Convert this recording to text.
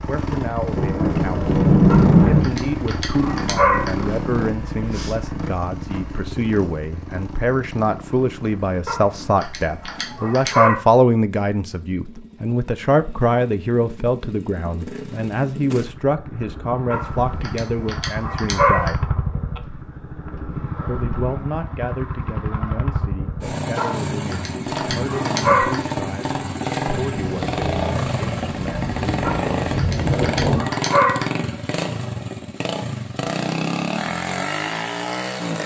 Wherefore now, obey my counsel. If indeed with prudent mind and reverencing the blessed gods ye pursue your way, and perish not foolishly by a self-sought death, but rush on following the guidance of youth. And with a sharp cry the hero fell to the ground, and as he was struck his comrades flocked together with answering cry. For they dwelt not gathered together in one city, but scattered over parted in 3 tribes, and 40 was they, each man